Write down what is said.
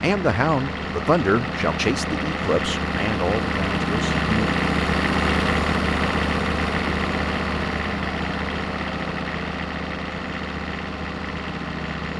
And the Hound, the Thunder, shall chase the Eclipse, and all the rounds will see.